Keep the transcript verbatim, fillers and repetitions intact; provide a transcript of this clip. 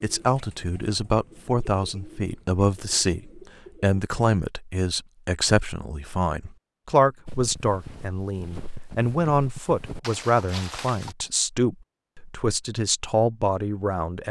Its altitude is about four thousand feet above the sea, and the climate is exceptionally fine. Clark was dark and lean, and when on foot was rather inclined to stoop, twisted his tall body round